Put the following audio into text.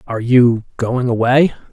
Are you going away?